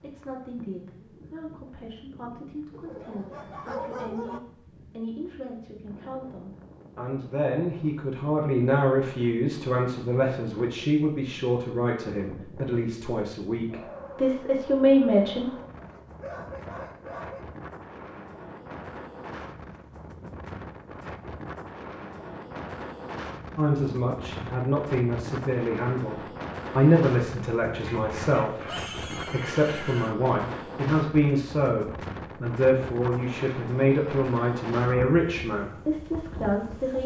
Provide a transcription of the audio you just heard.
It's not indeed. Compassion wanted him to continue, not through any influence you can count on. And then he could hardly now refuse to answer the letters which she would be sure to write to him at least twice a week. This, as you may imagine, times as much had not been as severely handled. I never listened to lectures myself, except from my wife. It has been so, and therefore you should have made up your mind to marry a rich man. Mrs. Grant, the